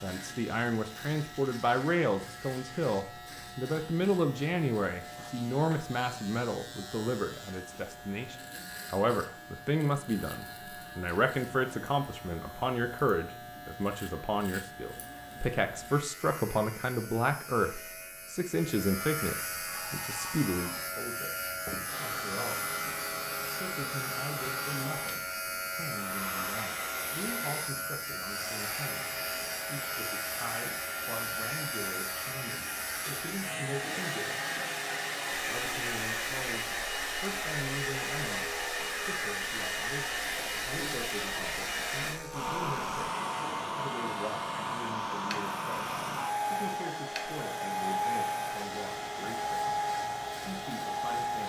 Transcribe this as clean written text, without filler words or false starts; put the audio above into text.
Thence the iron was transported by rail to Stones Hill, and about the middle of January, this enormous mass of metal was delivered at its destination. However, the thing must be done, and I reckon for its accomplishment upon your courage as much as upon your skill. Pickaxe first struck upon a kind of black earth, 6 inches in thickness, which was speedily disposed of. After all, simpleton I did for nothing, being all constructed on the same plan, each with its high, quadrangular chimney, proceeding to make singular. First by using emerald, different to operation, resources accomplished, and there is an element of the rock beginning from the itself, which appears to spoil and advance upon walk great things. 2 feet of fine sand